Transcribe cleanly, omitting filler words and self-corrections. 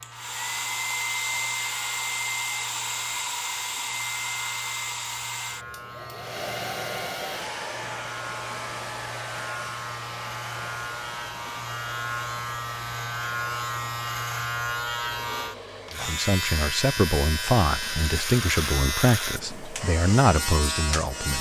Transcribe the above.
Consumption are separable in thought and distinguishable in practice. They are not opposed in their ultimate